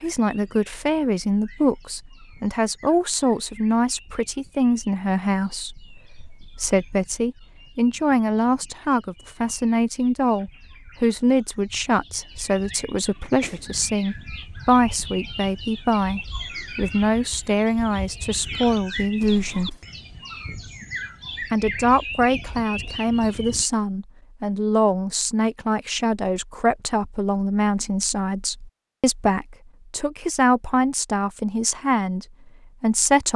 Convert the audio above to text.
She's like the good fairies in the books, and has all sorts of nice pretty things in her house," said Betty, enjoying a last hug of the fascinating doll, whose lids would shut so that it was a pleasure to sing "Bye, sweet baby, bye," with no staring eyes to spoil the illusion. And a dark grey cloud came over the sun, and long snake-like shadows crept up along the mountain-sides. His back took his alpine staff in his hand, and set